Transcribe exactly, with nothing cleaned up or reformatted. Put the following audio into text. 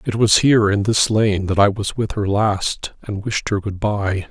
It was here in this lane that I was with her last, and wished her good-bye.